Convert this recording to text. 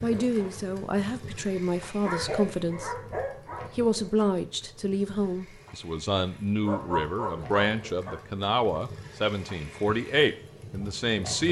By doing so, I have betrayed my father's confidence. He was obliged to leave home. This was on New River, a branch of the Kanawha, 1748. In the same season,